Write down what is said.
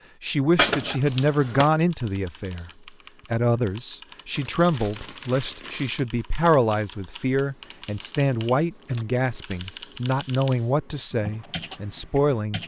She wished that she had never gone into the affair. At others, she trembled lest she should be paralyzed with fear and stand white and gasping, not knowing what to say, and spoiling